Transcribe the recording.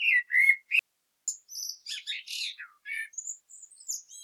(no speech)